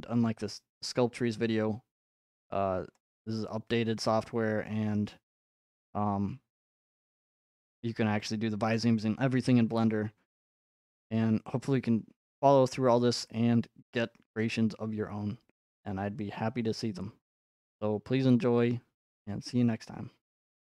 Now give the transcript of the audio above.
unlike this Sculptrees video, this is updated software, and you can actually do the biseams and everything in Blender, and hopefully you can follow through all this and get creations of your own, and I'd be happy to see them. So please enjoy, and see you next time.